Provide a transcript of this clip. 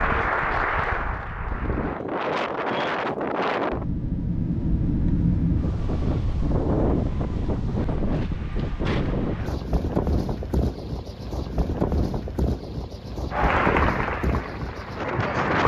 (no speech)